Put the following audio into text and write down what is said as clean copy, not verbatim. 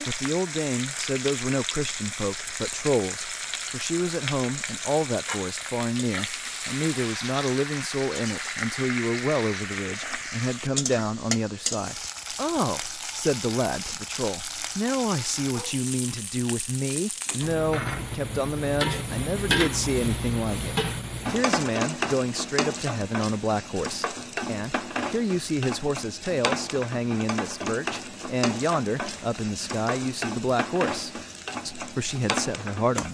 But the old dame said those were no Christian folk, but trolls, for she was at home in all that forest far and near, and knew there was not a living soul in it until you were well over the ridge and had come down on the other side. "Oh," said the lad to the troll, "now I see what you mean to do with me." "No," kept on the man, "I never did see anything like it. Here is a man going straight up to heaven on a black horse, and here you see his horse's tail still hanging in this birch, and yonder, up in the sky, you see the black horse." For she had set her heart on